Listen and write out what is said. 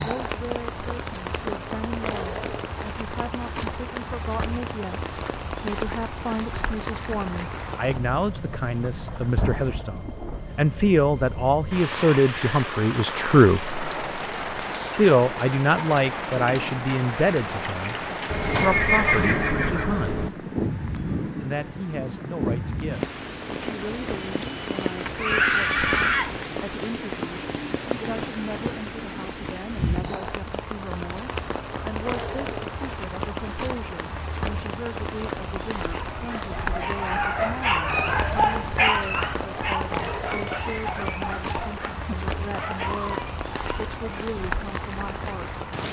Those very persons who have done well, and who have not completely forgotten it yet, may perhaps find excuses for me. I acknowledge the kindness of Mr. Heatherstone, and feel that all he asserted to Humphrey is true. Still, I do not like that I should be indebted to him for a property which is mine, and that he has no right to give. You really believe when I say at the interview that I should never enter the house again and never attempt to see her more? And was this the secret of her composure when she heard the date of the dinner pointed to the day after the marriage? So shared her my repentance and regret in words which would really come from my heart.